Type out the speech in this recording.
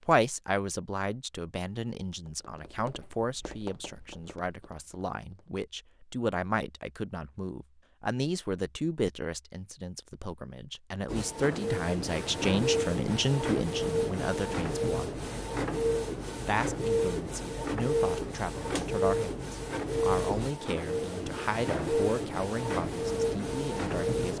Twice, I was obliged to abandon engines on account of forestry obstructions right across the line, which, do what I might, I could not move. And these were the 2 bitterest incidents of the pilgrimage, and at least 30 times I exchanged from engine to engine when other trains wanted. Vast inclemency that no thought of travel entered our hands, our only care being to hide our poor cowering bodies as deeply and darkly as